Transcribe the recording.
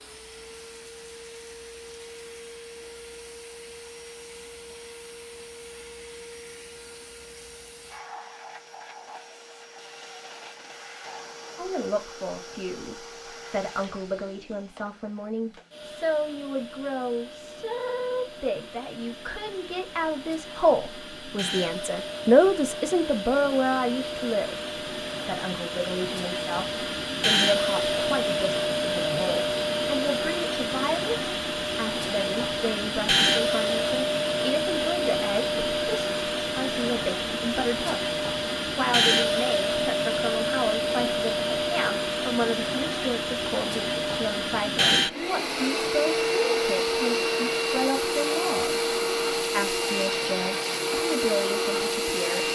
I'm gonna look for a few, said Uncle Wiggily to himself one morning. So you would grow so big that you couldn't get out of this hole, was the answer. No, this isn't the burrow where I used to live, said Uncle Wiggily to himself, when he had hopped quite a distance into the hole. And we'll bring it to Violet? Asked Betty, waiting breathlessly for an answer. Edith enjoyed the egg, but this spicy with bacon and buttered toast. While the new maid sent for Colonel Howard slices of ham from one of the few strips of cold beef she on the sideway. What do you suppose Edith takes right off the log? Asked Nurse Joe. Billy had disappeared,